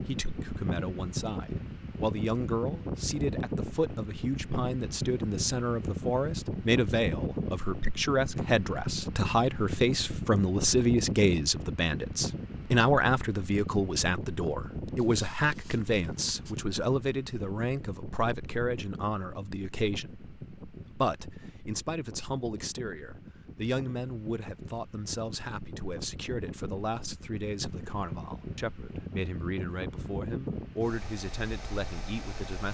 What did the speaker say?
He took Cucumetto one side, while the young girl, seated at the foot of a huge pine that stood in the center of the forest, made a veil of her picturesque headdress to hide her face from the lascivious gaze of the bandits. An hour after the vehicle was at the door. It was a hack conveyance, which was elevated to the rank of a private carriage in honor of the occasion. But, in spite of its humble exterior, the young men would have thought themselves happy to have secured it for the last 3 days of the carnival. Shepherd made him read and write before him, ordered his attendant to let him eat with the domestics,